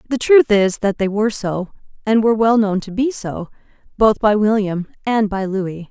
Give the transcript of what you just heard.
The truth is that they were so, and were well known to be so, both by William and by Louis.